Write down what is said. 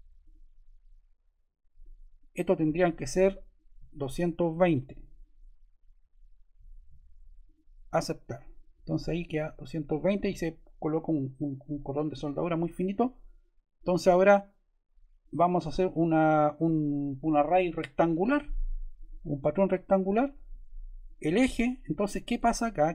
Esto tendrían que ser 220. Aceptar. Entonces ahí queda 220 y se coloca un cordón de soldadura muy finito. Entonces ahora vamos a hacer un array rectangular, un patrón rectangular. El eje, entonces, ¿qué pasa acá?